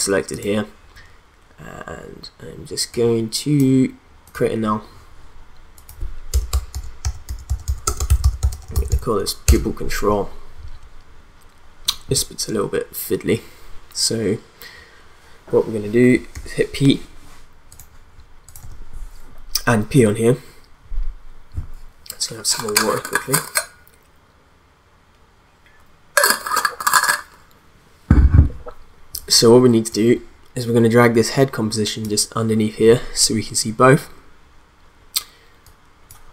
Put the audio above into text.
selected here, and I'm just going to create a null. I'm going to call this pupil control. This bit's a little bit fiddly, so what we're going to do is hit P and P on here. Let's have some more water quickly. So what we need to do is we're going to drag this head composition just underneath here so we can see both.